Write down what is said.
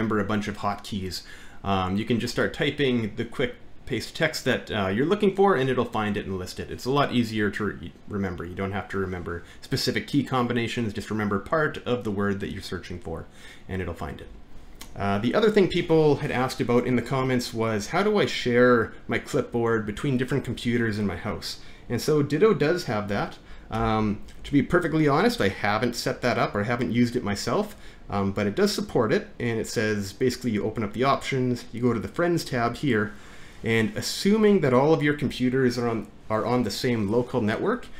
remember a bunch of hotkeys. You can just start typing the quick paste text that you're looking for, and it'll find it and list it. It's a lot easier to remember. You don't have to remember specific key combinations. Just remember part of the word that you're searching for, and it'll find it. The other thing people had asked about in the comments was, how do I share my clipboard between different computers in my house? And so Ditto does have that. To be perfectly honest, I haven't set that up or haven't used it myself, but it does support it. And it says, basically, you open up the options, you go to the Friends tab here, and assuming that all of your computers are on the same local network,